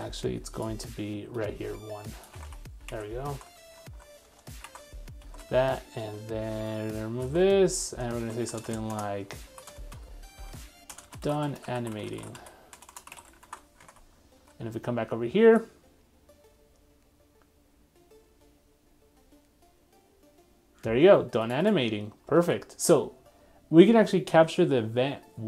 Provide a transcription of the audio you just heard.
Actually, it's going to be right here, 1. There we go. That, and then we're gonna remove this, and we're gonna say something like done animating. And if we come back over here, there you go, done animating. Perfect. So we can actually capture the event